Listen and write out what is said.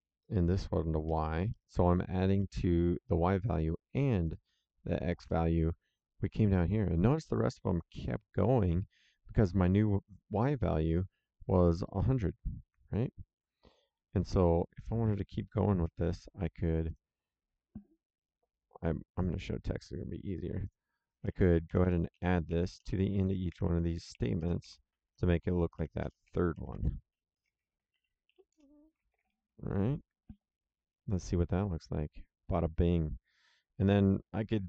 and this one to y. So I'm adding to the y value and the x value. We came down here, and notice the rest of them kept going because my new y value was 100, right? And so if I wanted to keep going with this, I could, I'm going to show text, it's going to be easier. I could go ahead and add this to the end of each one of these statements to make it look like that third one. All right, let's see what that looks like. Bada bing. And then I could